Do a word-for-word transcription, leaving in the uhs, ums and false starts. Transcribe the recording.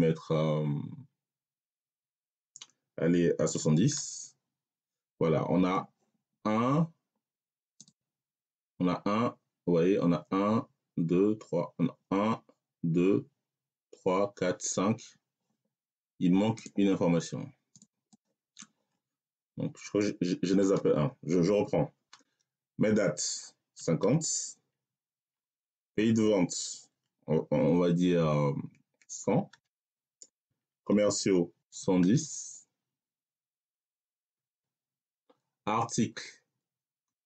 mettre à, allez, à soixante-dix. Voilà, on a un, on a un, vous voyez, on a un, deux, trois, on a un, deux, trois, quatre, cinq. Il manque une information. Donc, je crois que je, je les appelle un. Je, je reprends. Mes dates, cinquante. Pays de vente, on, on va dire euh, cent. Commerciaux, cent dix. Articles,